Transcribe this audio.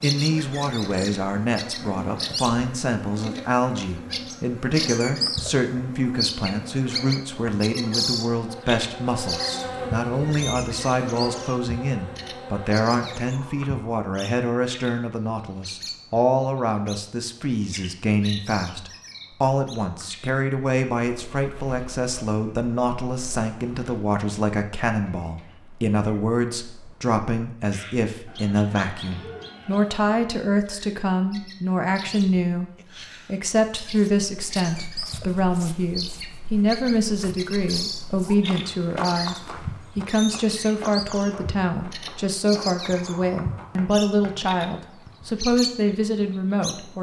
In these waterways, our nets brought up fine samples of algae, in particular, certain fucus plants whose roots were laden with the world's best mussels. Not only are the sidewalls closing in, but there aren't 10 feet of water ahead or astern of the Nautilus. All around us, this freeze is gaining fast. All at once, carried away by its frightful excess load, the Nautilus sank into the waters like a cannonball. In other words, dropping as if in a vacuum. Nor tie to earths to come, nor action new, except through this extent, the realm of you. He never misses a degree, obedient to her eye. He comes just so far toward the town, just so far goes away, and but a little child. Suppose they visited remote, or